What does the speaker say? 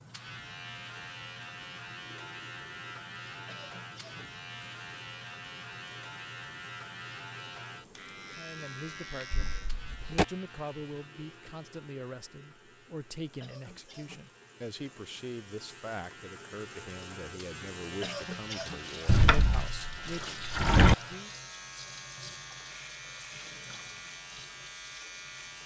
And then his departure, Mr. Micawber will be constantly arrested or taken in execution. As he perceived this fact, it occurred to him that he had never wished to come to the war. Field House, which we